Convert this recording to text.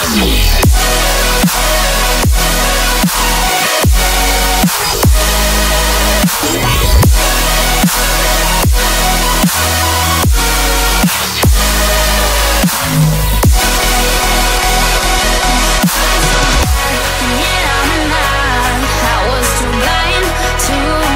(no speech)